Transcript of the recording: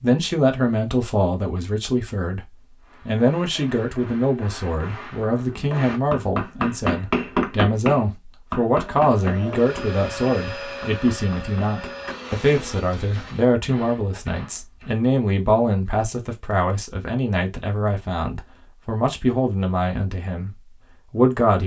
Then she let her mantle fall that was richly furred, and then was she girt with a noble sword, whereof the king had marvel, and said, Damosel, for what cause are ye girt with that sword? It beseemeth you not. I'faith, said Arthur, there are two marvellous knights, and namely Balin passeth the prowess of any knight that ever I found, for much beholden am I unto him. Would God